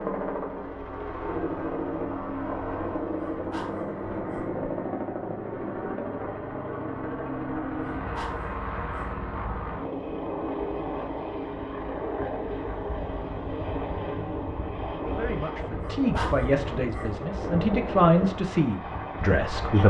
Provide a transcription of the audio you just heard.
Fatigued by yesterday's business, and he declines to see Dresk with a